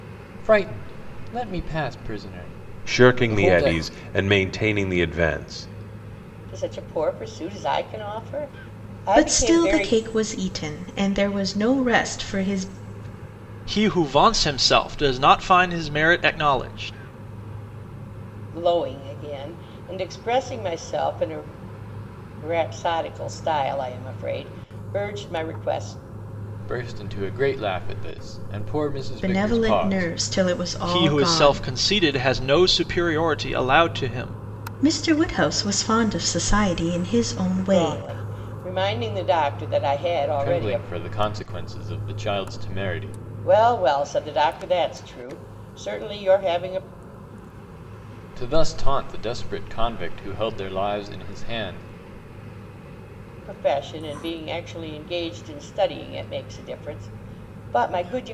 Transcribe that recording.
Frightened, let me pass, prisoner. Shirking the eddies and maintaining the advance. To such a poor pursuit as I can offer? But still the cake was eaten, and there was no rest for his... He who vaunts himself does not find his merit acknowledged. Glowing again, and expressing myself in a rhapsodical style, I am afraid, urged my request. Burst into a great laugh at this, and poor Mrs. Benevolent nurse till it was all gone. He who is self-conceited has no superiority allowed to him. Mr. Woodhouse was fond of society in his own way. Reminding the doctor that I had already... Trembling for the consequences of the child's temerity. Well, well, said the doctor, that's true. Certainly you're having a... To thus taunt the desperate convict who held their lives in his hand. Profession, and being actually engaged in studying it makes a difference. But my good